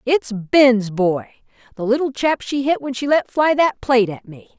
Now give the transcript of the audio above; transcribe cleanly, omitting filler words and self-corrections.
It's Ben's boy, the little chap she hit when she let fly that plate at me.